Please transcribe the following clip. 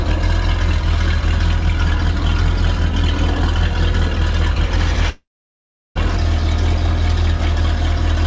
(no speech)